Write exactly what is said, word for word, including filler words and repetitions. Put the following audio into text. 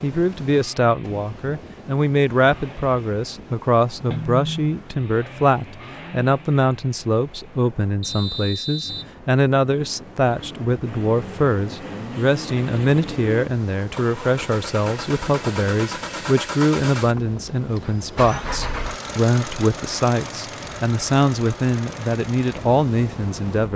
He proved to be a stout walker, and we made rapid progress across the brushy, timbered flat, and up the mountain slopes, open in some places, and in others thatched with dwarf firs, resting a minute here and there to refresh ourselves with huckleberries which grew in abundance in open spots. Rapt with the sights and the sounds within, that it needed all Nathan's endeavor